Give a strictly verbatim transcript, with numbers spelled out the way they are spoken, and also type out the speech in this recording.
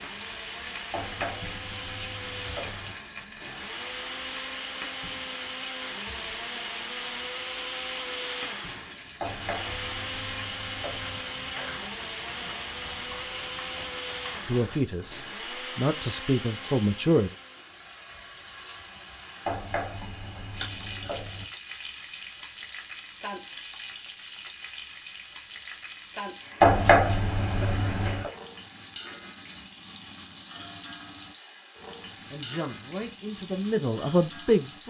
To a fetus, not to speak of full maturity. Done. Done. And jumped right into the middle of a big